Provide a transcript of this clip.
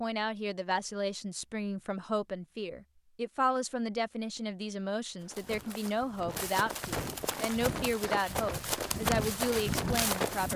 point out here the vacillations springing from hope and fear. It follows from the definition of these emotions that there can be no hope without fear, and no fear without hope, as I will duly explain in the proper